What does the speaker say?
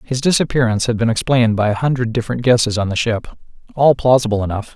His disappearance had been explained by 100 different guesses on the ship, all plausible enough.